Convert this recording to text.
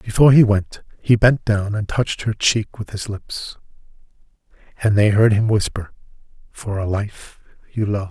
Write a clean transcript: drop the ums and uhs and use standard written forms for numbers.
Before he went, he bent down and touched her cheek with his lips. And they heard him whisper, "For a life you love."